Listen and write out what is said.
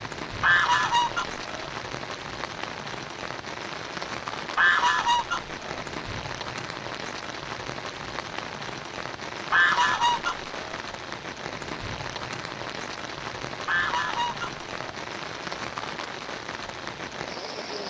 (no speech)